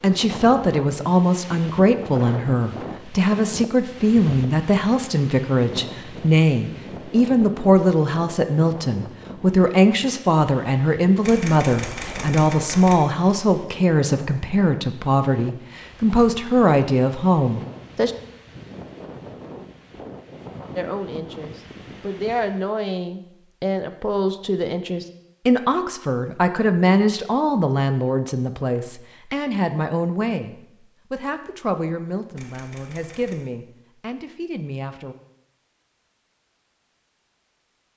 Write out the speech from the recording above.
and she felt that it was almost ungrateful in her to have a secret feeling that the Helston vicarage, nay, even the poor little house at Milton, with her anxious father and her invalid mother, and all the small household cares of comparative poverty, composed her idea of home. Their own interests, but they are annoying and opposed to the interests. In Oxford, I could have managed all the landlords in the place, and had my own way, with half the trouble your Milton landlord has given me, and defeated me after